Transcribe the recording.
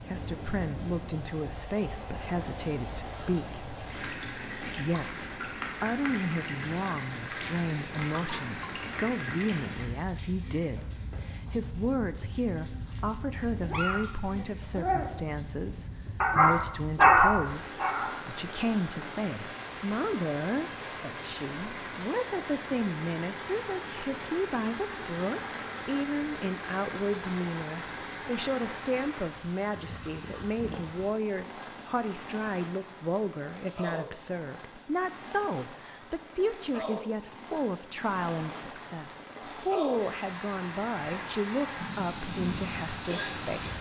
Hester Prynne looked into his face but hesitated to speak. Yet, uttering his long, restrained emotions so vehemently as he did, his words here offered her the very point of circumstances in which to interpose, but she came to say, "Mother," said she, "was it the same minister that kissed me by the brook? Even in outward demeanor, they showed a stamp of majesty that made the warrior's haughty stride look vulgar, if not absurd. Not so. The future is yet full of trial and success." Who had gone by, she looked up into Hester's face.